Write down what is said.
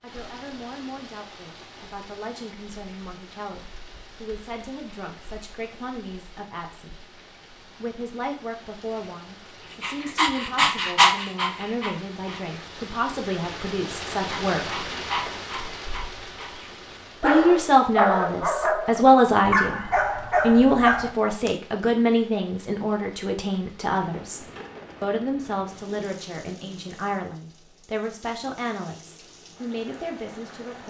I grow ever more and more doubtful about the legend concerning Monticello, who is said to have drunk such great quantities of absinthe. With his life work before one, it seems to me impossible that a man enervated by drink could possibly have produced such work. But you yourself know all this, as well as I do, and you will have to forsake a good many things in order to attain to others. Devoted themselves to literature in ancient Ireland, there were special annalists who made it their business to record